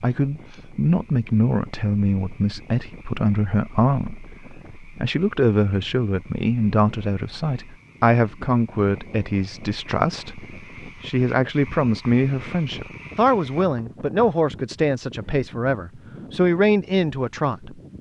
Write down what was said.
I could not make Nora tell me what Miss Etty put under her arm. As she looked over her shoulder at me and darted out of sight, I have conquered Etty's distrust. She has actually promised me her friendship. Thar was willing, but no horse could stand such a pace forever, so he reined in to a trot.